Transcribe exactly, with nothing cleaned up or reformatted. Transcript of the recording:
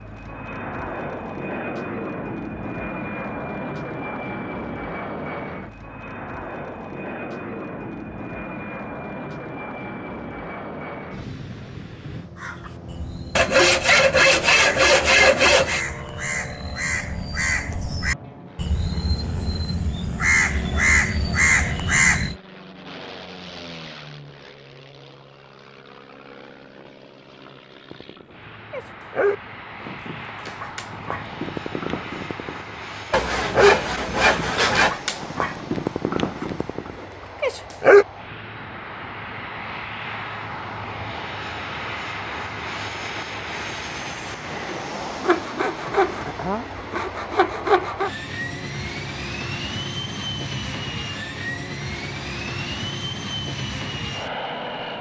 Huh?